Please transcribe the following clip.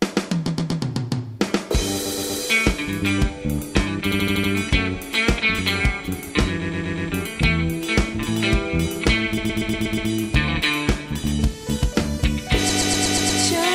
(no speech)